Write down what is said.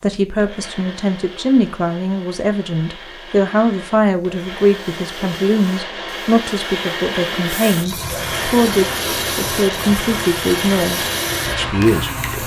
That he purposed an attempt at chimney climbing was evident, though how the fire would have agreed with his pantaloons, not to speak of what they contained, Paul Dick appeared completely to ignore.